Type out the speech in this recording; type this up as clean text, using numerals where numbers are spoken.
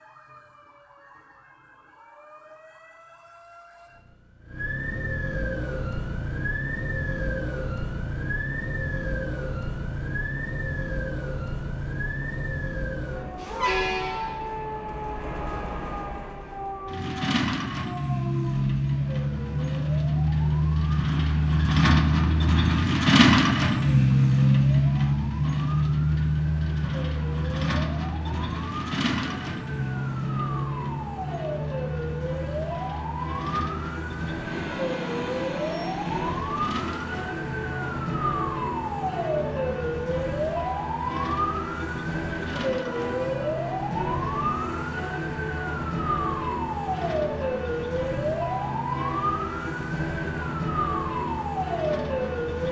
(no speech)